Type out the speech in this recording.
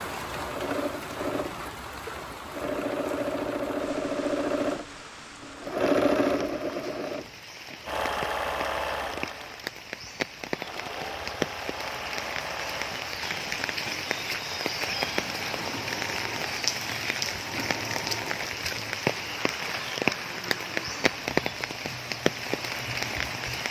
(no speech)